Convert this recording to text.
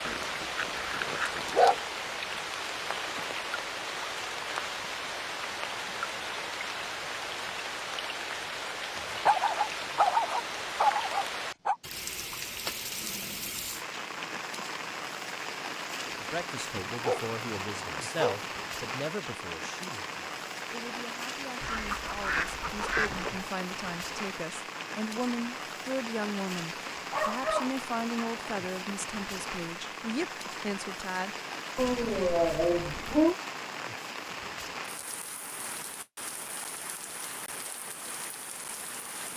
Breakfast table before he and Liz himself, but never before she. It will be a happy afternoon for all of us if Miss Burton can find the time to take us. And woman, good young woman, perhaps you may find an old feather of Miss Temple's page. Yep, answered Tad.